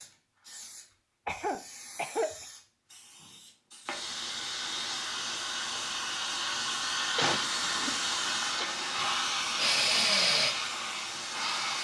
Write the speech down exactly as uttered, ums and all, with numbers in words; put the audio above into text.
(no speech)